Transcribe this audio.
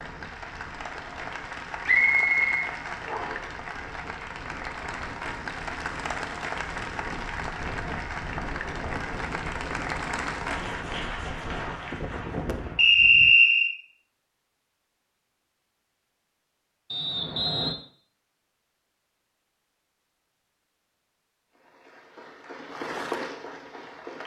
(no speech)